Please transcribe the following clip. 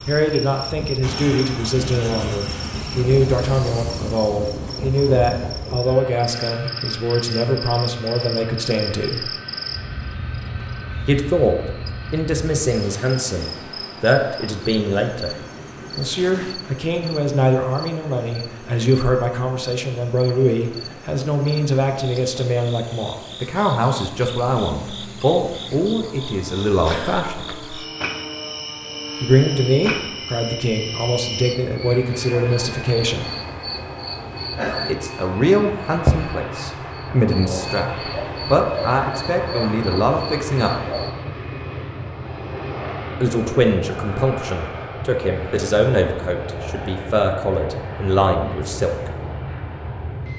Harry did not think it his duty to resist any longer. He knew D'Artagnan of old. He knew that, although a Gascon, his words never promised more than they could stand to. He had thought, in dismissing his hansom, that it had been later. Monsieur, a king who has neither army nor money, as you have heard by conversation with my brother Louis, has no means of acting against a man like moi. The cow house is just what I want, but it is a little old-fashioned. You bring him to me? Cried the king, almost indignant at what he considered a mystification. It's a real handsome place, admitted Mrs. Strap, but I expect it'll need a lot of fixing up. A little twinge of compunction took him that his own overcoat should be fur-collared and lined with silk.